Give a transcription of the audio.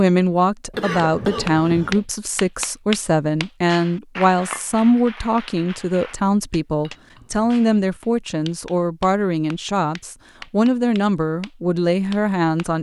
Women walked about the town in groups of 6 or 7, and while some were talking to the townspeople, telling them their fortunes or bartering in shops, one of their number would lay her hands on